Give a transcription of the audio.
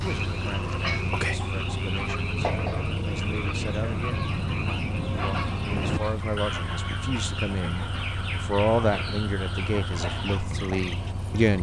Okay. Set out again. As far as my lodging house refused to come in, for all that lingered at the gate as if loath to leave. Again.